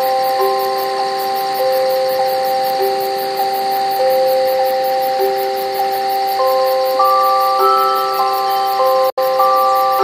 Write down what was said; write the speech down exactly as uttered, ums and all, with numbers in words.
(no speech)